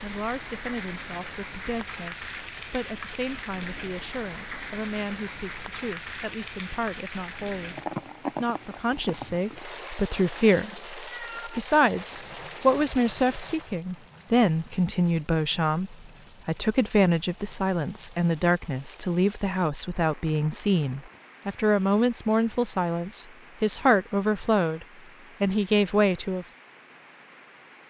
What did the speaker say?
and Lars defended himself with the business, but at the same time with the assurance, of a man who speaks the truth, at least in part if not wholly, not for conscience sake, but through fear. Besides, what was Morcerf seeking? "Then," continued Beauchamp, "I took advantage of the silence and the darkness to leave the house without being seen." After a moment's mournful silence, his heart overflowed, and he gave way to a